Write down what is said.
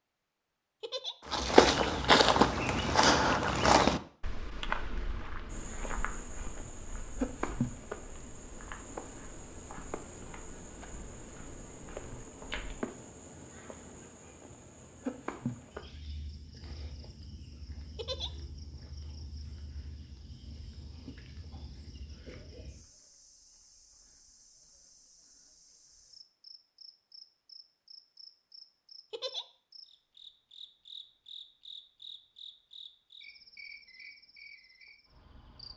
(no speech)